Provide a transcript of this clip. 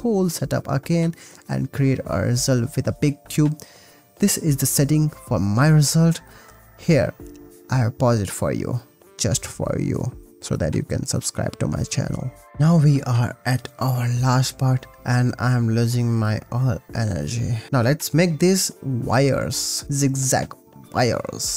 whole setup again and create a result with a big cube. This is the setting for my result. Here I have paused it for you, just for you, so that you can subscribe to my channel. Now we are at our last part and I am losing my all energy. Now let's make these wires, zigzag wires.